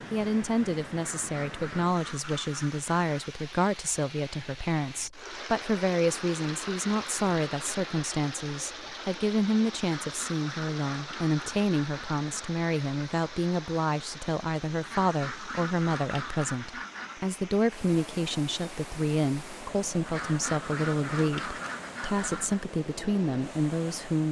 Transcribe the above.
He had intended, if necessary, to acknowledge his wishes and desires with regard to Sylvia to her parents, but for various reasons he was not sorry that circumstances had given him the chance of seeing her alone and obtaining her promise to marry him without being obliged to tell either her father or her mother at present. As the door of communication shut the three in, Coulson felt himself a little aggrieved. Tacit sympathy between them and those whom